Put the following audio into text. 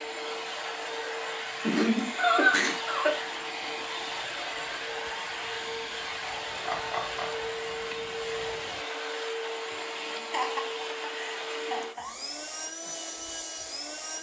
(no speech)